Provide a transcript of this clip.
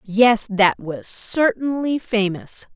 Yes, that was certainly famous.